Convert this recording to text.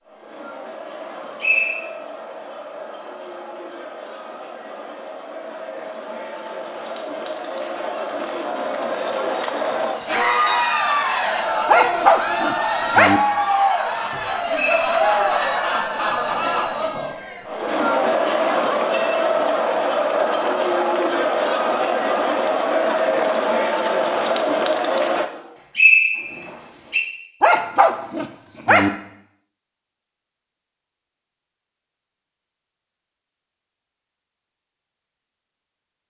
(no speech)